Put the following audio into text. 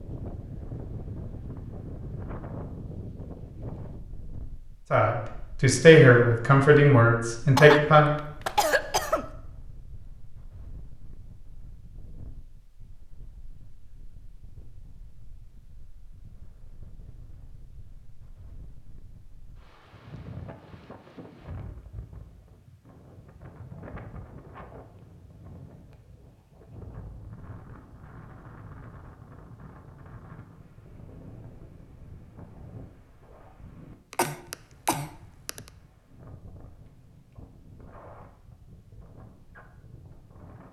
To stay her with comforting words and take time.